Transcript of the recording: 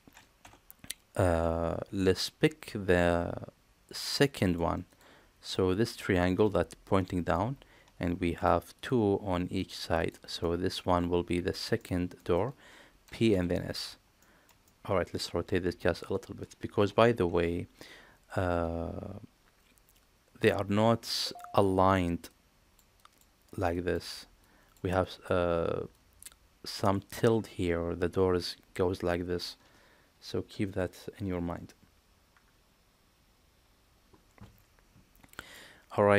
let's pick the second one. So this triangle that's pointing down, and we have 2 on each side. So this one will be the second door, P and then S. All right, let's rotate this just a little bit, because by the way, they are not aligned like this. We have some tilt here. The doors goes like this. So keep that in your mind. All right.